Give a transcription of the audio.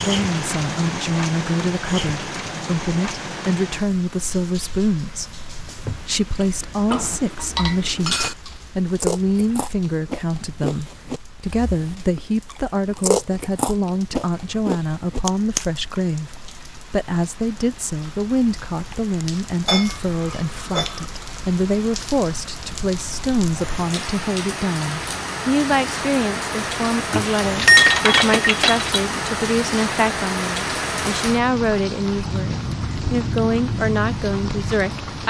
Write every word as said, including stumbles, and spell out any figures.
Then I saw Aunt Joanna go to the cupboard, open it, and return with the silver spoons. She placed all six on the sheet, and with a lean finger counted them. Together they heaped the articles that had belonged to Aunt Joanna upon the fresh grave. But as they did so, the wind caught the linen and unfurled and flapped it, and they were forced to place stones upon it to hold it down. Knew by experience this form of letter, which might be trusted to produce an effect on her, and she now wrote it in these words: "If going or not going to Zurich,